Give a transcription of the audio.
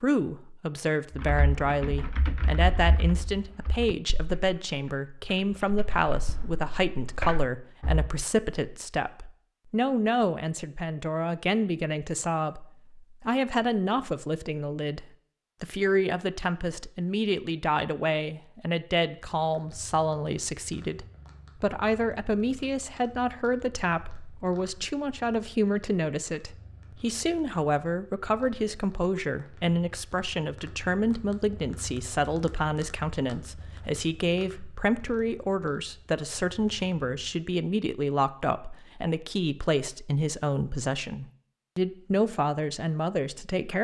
"True," observed the Baron dryly, and at that instant a page of the bedchamber came from the palace with a heightened color and a precipitate step. "No, no," answered Pandora, again beginning to sob. "I have had enough of lifting the lid." The fury of the tempest immediately died away, and a dead calm sullenly succeeded. But either Epimetheus had not heard the tap, or was too much out of humor to notice it. He soon, however, recovered his composure, and an expression of determined malignancy settled upon his countenance, as he gave peremptory orders that a certain chamber should be immediately locked up, and the key placed in his own possession. He did no fathers and mothers to take care